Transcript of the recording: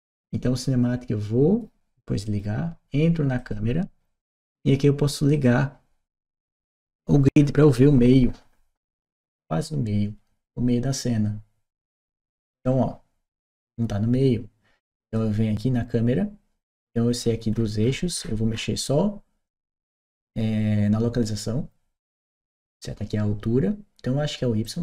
Então, o Cinematic eu vou depois ligar, entro na câmera e aqui eu posso ligar o grid para eu ver o meio, quase no meio, o meio da cena. Então, ó, não está no meio. Então, eu venho aqui na câmera, então eu sei aqui dos eixos, eu vou mexer só na localização, certo? Aqui é a altura, então eu acho que é o Y.